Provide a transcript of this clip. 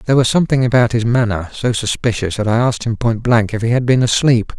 There was something about his manner so suspicious that I asked him point blank if he had been asleep.